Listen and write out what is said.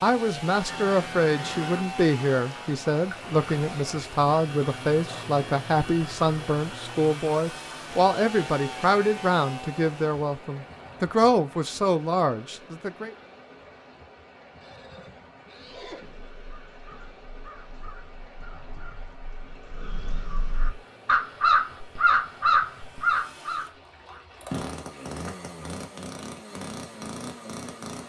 "I was master afraid she wouldn't be here," he said, looking at Mrs. Todd with a face like a happy, sunburnt schoolboy, while everybody crowded round to give their welcome. The grove was so large that the great...